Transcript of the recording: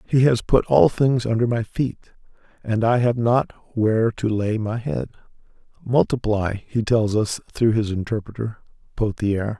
He has put all things under my feet, and I have not where to lay my head. Multiply, he tells us through his interpreter, Pothier.